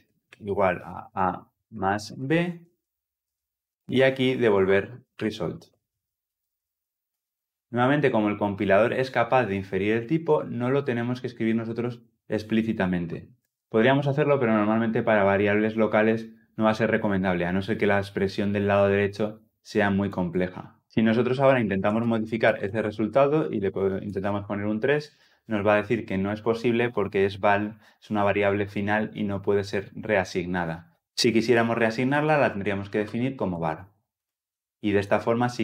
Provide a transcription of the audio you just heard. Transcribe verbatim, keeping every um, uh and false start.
igual a A más B y aquí devolver result. Nuevamente, como el compilador es capaz de inferir el tipo, no lo tenemos que escribir nosotros explícitamente. Podríamos hacerlo, pero normalmente para variables locales no va a ser recomendable, a no ser que la expresión del lado derecho sea muy compleja. Si nosotros ahora intentamos modificar ese resultado y le intentamos poner un tres, nos va a decir que no es posible porque es val, es una variable final y no puede ser reasignada. Si quisiéramos reasignarla, la tendríamos que definir como var. Y de esta forma sí